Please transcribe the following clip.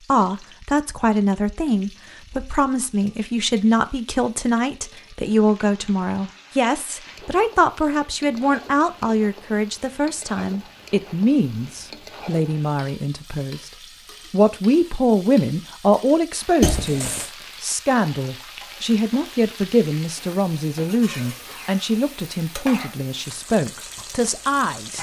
Ah, that's quite another thing. But promise me, if you should not be killed tonight, that you will go tomorrow. Yes, but I thought perhaps you had worn out all your courage the first time. It means, Lady Mary interposed, what we poor women are all exposed to. Scandal. She had not yet forgiven Mr. Romsey's allusion, and she looked at him pointedly as she spoke. 'Tis eyes